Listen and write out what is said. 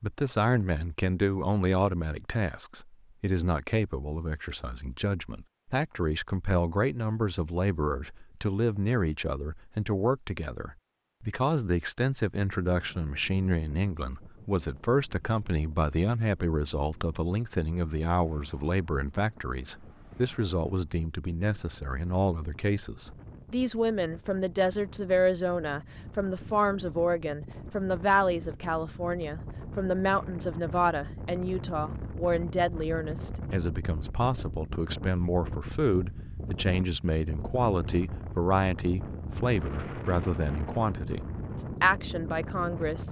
But this Iron Man can do only automatic tasks. It is not capable of exercising judgment. Factories compel great numbers of laborers to live near each other and to work together. Because the extensive introduction of machinery in England was at first accompanied by the unhappy result of a lengthening of the hours of labor in factories, this result was deemed to be necessary in all other cases. These women from the deserts of Arizona, from the farms of Oregon, from the valleys of California, from the mountains of Nevada and Utah were in deadly earnest. As it becomes possible to expend more for food, the change is made in quality, variety, flavor, rather than in quantity. Action by Congress